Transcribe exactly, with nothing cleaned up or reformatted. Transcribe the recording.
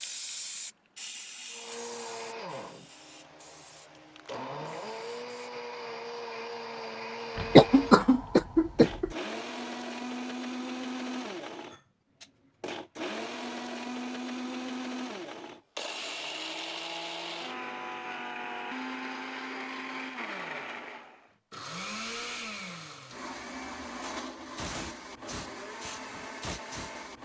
(no speech)